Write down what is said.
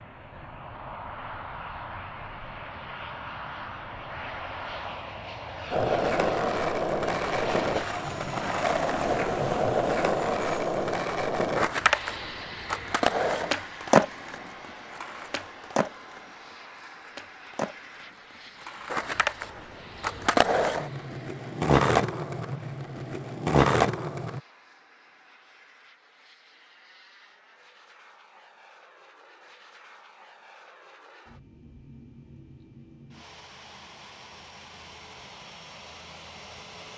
(no speech)